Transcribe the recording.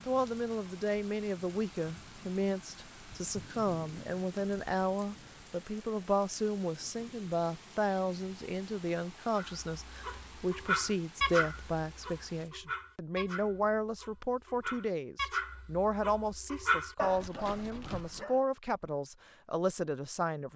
Toward the middle of the day many of the weaker commenced to succumb, and within an hour the people of Barsoom were sinking by thousands into the unconsciousness which precedes death by asphyxiation. He had made no wireless report for 2 days, nor had almost ceaseless calls upon him from a score of capitals elicited a sign of